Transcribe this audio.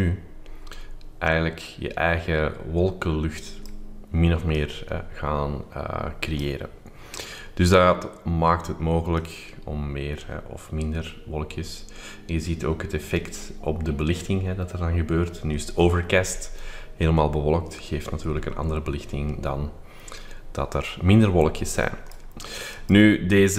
nu eigenlijk je eigen wolkenlucht min of meer gaan creëren. Dus dat maakt het mogelijk om meer of minder wolkjes. Je ziet ook het effect op de belichting dat er dan gebeurt. Nu is het overcast, helemaal bewolkt, geeft natuurlijk een andere belichting dan dat er minder wolkjes zijn. Nu, deze